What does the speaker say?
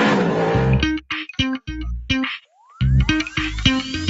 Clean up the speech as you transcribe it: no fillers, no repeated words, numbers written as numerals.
(no speech)